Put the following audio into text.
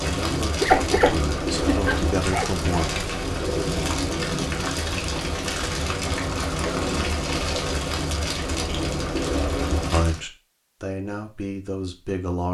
They now be those big alarms.